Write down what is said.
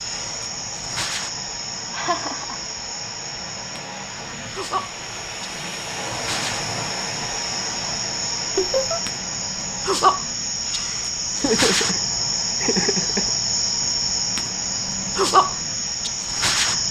Oh.